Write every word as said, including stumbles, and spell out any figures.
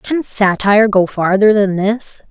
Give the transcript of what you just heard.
Can satire go farther than this?